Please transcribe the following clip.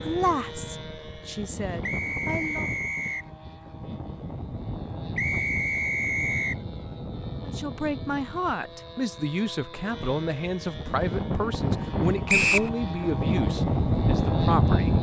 "Alas!" she said, "I shall break my heart." Is the use of capital in the hands of private persons when it can only be of use as the property